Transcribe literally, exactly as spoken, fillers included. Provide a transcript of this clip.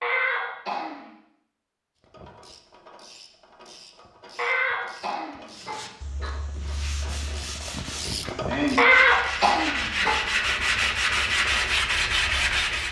(no speech)